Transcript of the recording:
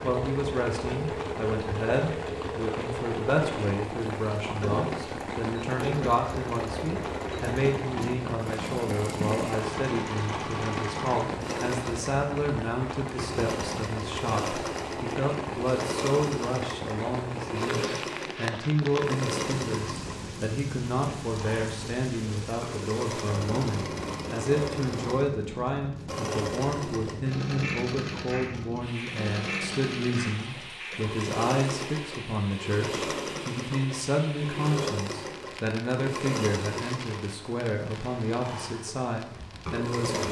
While he was resting, I went ahead, looking for the best way through the brush and rocks, then returning got him on his feet, and made him lean on my shoulder while I steadied him to prevent his fall. As the saddler mounted the steps of his shop, he felt blood so rush along his ear and tingle in his fingers that he could not forbear standing without the door for a moment, as if to enjoy the triumph of the warmth within him over the cold morning air. Stood musing, with his eyes fixed upon the church. He became suddenly conscious that another figure had entered the square upon the opposite side, and was